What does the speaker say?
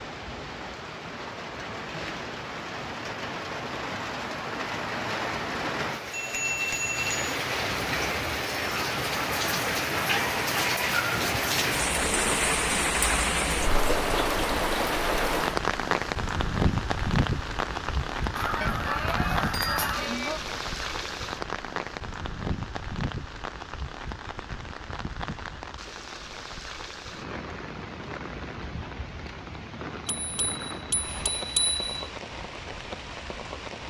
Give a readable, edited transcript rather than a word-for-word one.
(no speech)